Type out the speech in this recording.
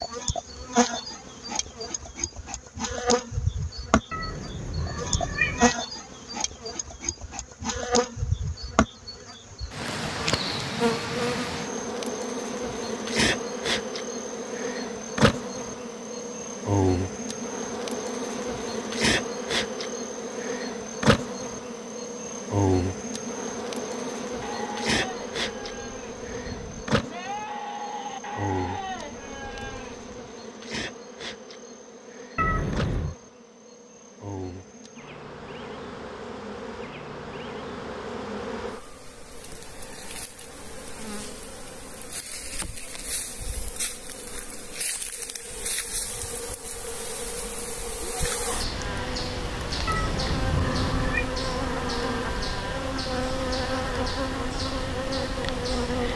(no speech)